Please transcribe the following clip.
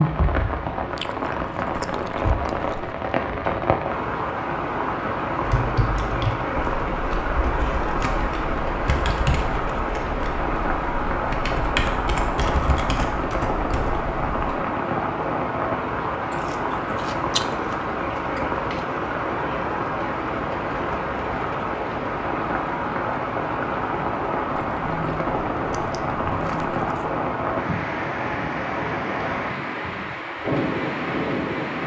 (no speech)